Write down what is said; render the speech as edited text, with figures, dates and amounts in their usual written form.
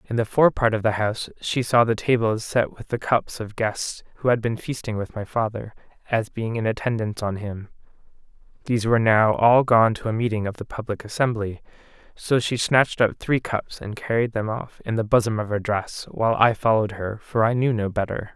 In the forepart of the house she saw the tables set with the cups of guests who had been feasting with my father, as being in attendance on him. These were now all gone to a meeting of the public assembly, so she snatched up 3 cups and carried them off in the bosom of her dress, while I followed her, for I knew no better.